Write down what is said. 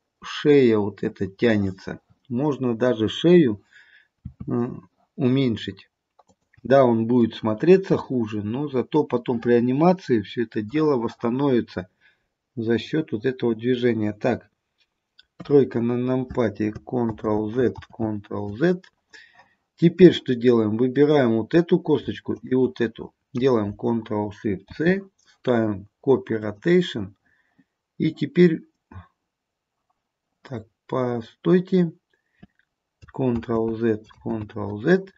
шея вот эта тянется. Можно даже шею уменьшить. Да, он будет смотреться хуже, но зато потом при анимации все это дело восстановится за счет вот этого движения. Так, тройка на нампаде, Ctrl-Z, Ctrl-Z. Теперь что делаем? Выбираем вот эту косточку и вот эту. Делаем Ctrl-Shift-C, ставим Copy Rotation. И теперь, так, постойте, Ctrl-Z, Ctrl-Z.